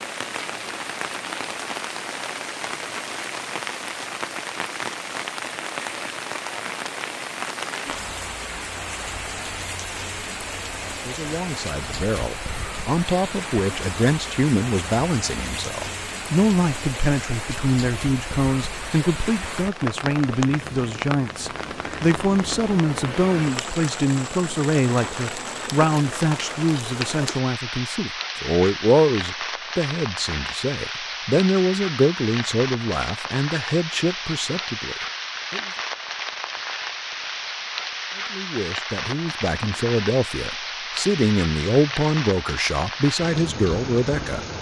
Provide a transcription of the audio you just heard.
Alongside the barrel, on top of which a drenched human was balancing himself. No light could penetrate between their huge cones, and complete darkness reigned beneath those giants. They formed settlements of domes placed in close array like the round thatched roofs of a Central African city. So it was, the head seemed to say. Then there was a gurgling sort of laugh, and the head shook perceptibly. He wished that he was back in Philadelphia, sitting in the old pawnbroker shop beside his girl, Rebecca.